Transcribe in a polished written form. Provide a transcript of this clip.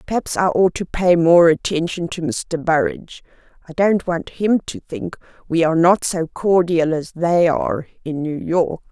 Perhaps I ought to pay more attention to Mr. Burridge. I don't want him to think we are not so cordial as they are in New York.